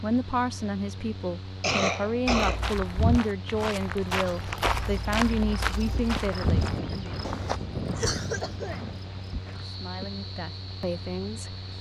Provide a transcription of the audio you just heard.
When the parson and his people came hurrying up full of wonder, joy and goodwill, they found Eunice weeping bitterly, smiling with death. Playthings